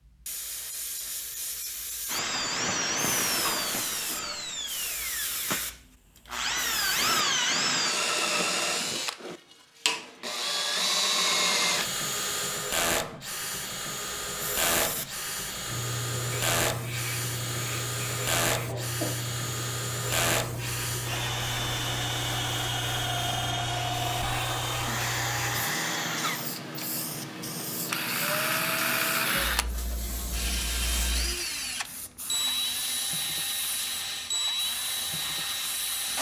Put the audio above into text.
(no speech)